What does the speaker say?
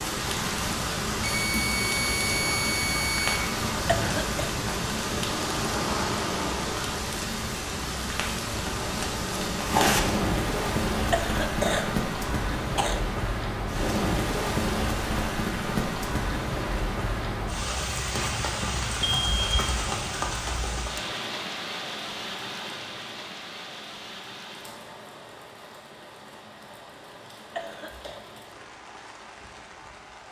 (no speech)